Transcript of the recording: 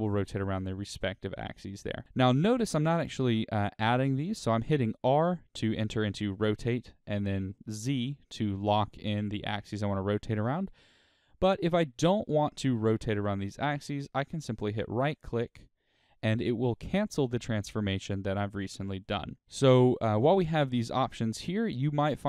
will rotate around their respective axes there. Now notice I'm not actually adding these, so I'm hitting R to enter into rotate and then Z to lock in the axes I want to rotate around. But if I don't want to rotate around these axes, I can simply hit right click and it will cancel the transformation that I've recently done. So while we have these options here, you might find